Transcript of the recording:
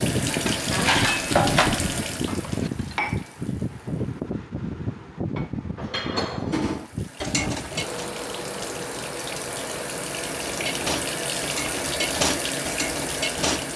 (no speech)